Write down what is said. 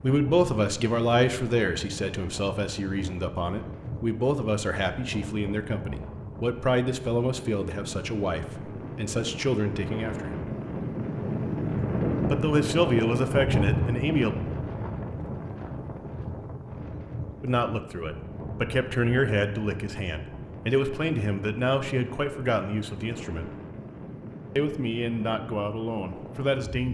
We would both of us give our lives for theirs, he said to himself as he reasoned upon it. We both of us are happy chiefly in their company. What pride this fellow must feel to have such a wife, and such children taking after him. But though his Sylvia was affectionate and amiable, would not look through it, but kept turning her head to lick his hand, and it was plain to him that now she had quite forgotten the use of the instrument. Stay with me and not go out alone, for that is dangerous.